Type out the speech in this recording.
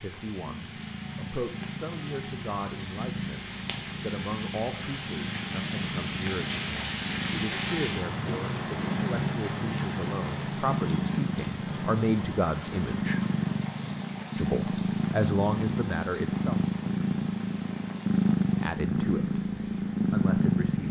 51. Approach so near to God in likeness, that among all creatures nothing comes near it. It is clear, therefore, that intellectual creatures alone, properly speaking, are made to God's image, as long as the matter itself added to it, unless it receives